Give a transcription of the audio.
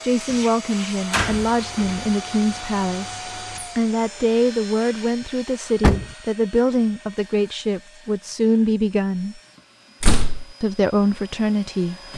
Jason welcomed him and lodged him in the king's palace. And that day the word went through the city that the building of the great ship would soon be begun. Of their own fraternity,